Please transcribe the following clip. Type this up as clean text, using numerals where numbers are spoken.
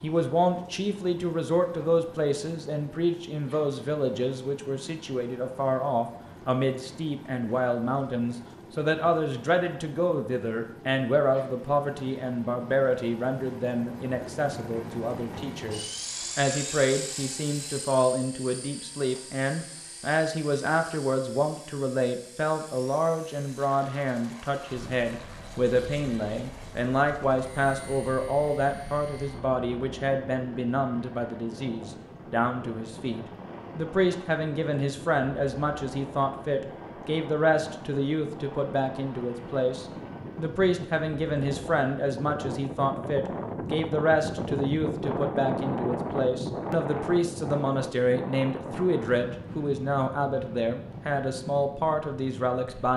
He was wont chiefly to resort to those places and preach in those villages which were situated afar off, amid steep and wild mountains, so that others dreaded to go thither, and whereof the poverty and barbarity rendered them inaccessible to other teachers. As he prayed, he seemed to fall into a deep sleep, and, as he was afterwards wont to relate, felt a large and broad hand touch his head, with a pain lay, and likewise passed over all that part of his body which had been benumbed by the disease, down to his feet. The priest, having given his friend as much as he thought fit, gave the rest to the youth to put back into its place. The priest, having given his friend as much as he thought fit, gave the rest to the youth to put back into its place. One of the priests of the monastery, named Thruidred, who is now abbot there, had a small part of these relics by